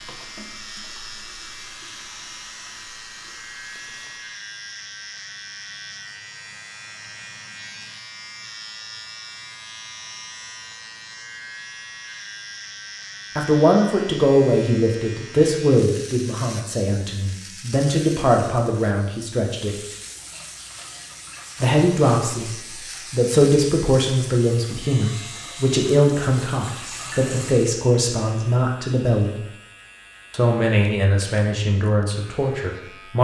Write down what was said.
After 1 foot to go away he lifted, "This will," did Mahomet say unto me. Then to depart upon the ground he stretched it. The heavy dropsy, that so disproportions the limbs with humour, which it ill concocts, that the face corresponds not to the belly. So many in the Spanish endurance of torture,